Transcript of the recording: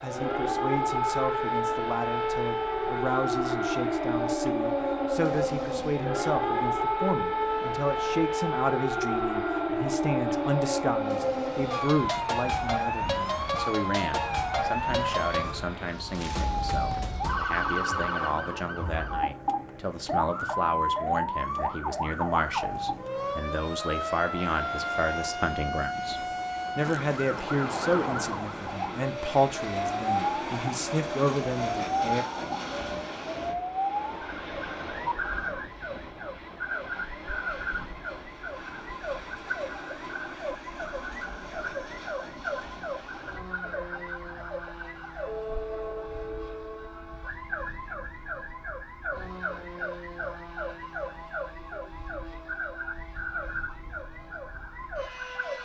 as he persuades himself against the latter till it arouses and shakes down a city, so does he persuade himself against the former until it shakes him out of his dreaming, and he stands undisguised, a brute like no other man. So he ran, sometimes shouting, sometimes singing to himself, the happiest thing in all the jungle that night, till the smell of the flowers warned him that he was near the marshes, and those lay far beyond his farthest hunting grounds. Never had they appeared so insignificant and paltry as then, when he sniffed over them with an air